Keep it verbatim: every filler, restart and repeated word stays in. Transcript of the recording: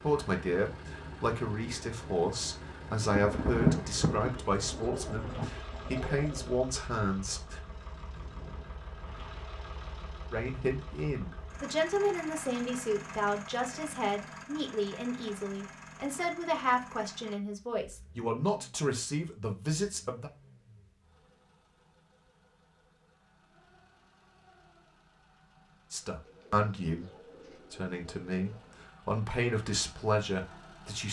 Sport, my dear, like a restiff horse, as I have heard described by sportsmen, he pains one's hands. Rein him in. The gentleman in the sandy suit bowed just his head, neatly and easily, and said with a half-question in his voice, "You are not to receive the visits of the..." Stop. And you, turning to me, on pain of displeasure, that you